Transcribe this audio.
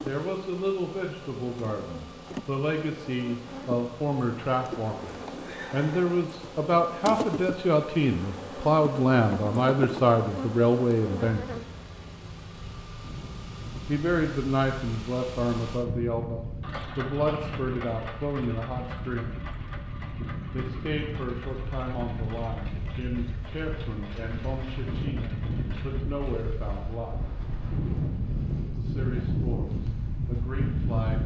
There was a little vegetable garden, the legacy of former track walkers, and there was about half a desyatin of plowed land on either side of the railway embankment. He buried the knife in his left arm above the elbow. The blood spurted out, flowing in a hot stream. They stayed for a short time on the line in Cherson and Domshechina, but nowhere found life. The series scores. A green flag